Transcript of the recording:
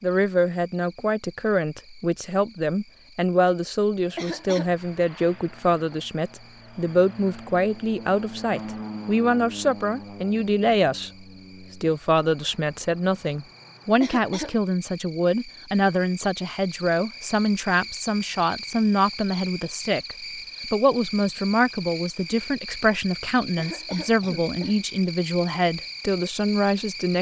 The river had now quite a current, which helped them, and while the soldiers were still having their joke with Father de Smet, the boat moved quietly out of sight. "We want our supper, and you delay us." Still Father de Smet said nothing. One cat was killed in such a wood, another in such a hedgerow, some entrapped, some shot, some knocked on the head with a stick. But what was most remarkable was the different expression of countenance observable in each individual head. Till the sun rises the next